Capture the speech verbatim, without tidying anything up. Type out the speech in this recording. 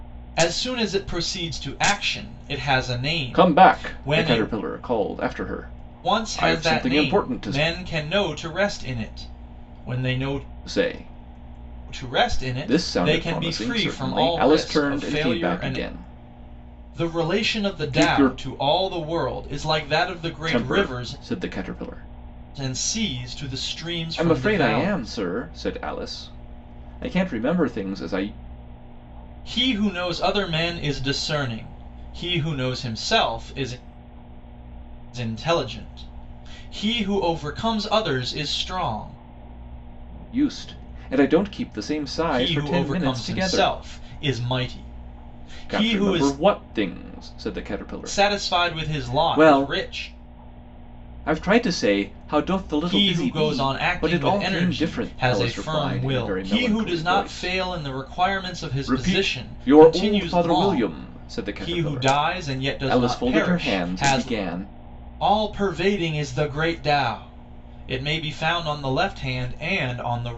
As soon as it proceeds to action, it has a name. Come back, when the caterpillar called after her. Once has I have that something name, important to men can know to rest in it. When they know say to rest in it, this they can be free certainly. from all Alice risk turned of failure and, and again. The relation of the Tao to all the world is like that of the great temper, rivers, said the caterpillar, and seas to the streams from the I'm afraid I am, sir, said Alice. I can't remember things as I... He who knows other men is discerning. He who knows himself is intelligent. He who overcomes others is strong. Used, and I don't keep the same size he for ten minutes together. He who overcomes himself is mighty. Can't he who is what things, said the caterpillar. Satisfied with his lot well, is rich. I've tried to say, how doth the little he busy who goes bee, on acting but it with all energy different, has Alice a firm will. A he who does not voice. fail in the requirements of his Repeat, position your continues old Father long. William, said the caterpillar. He who dies and yet does Alice not folded perish her hands has and began. All pervading is the great Tao. It may be found on the left hand and on the